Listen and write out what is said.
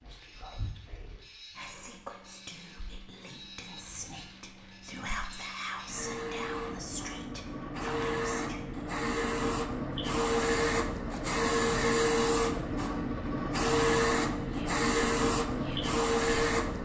A secret stew, it leaked and snicked throughout the house and down the street.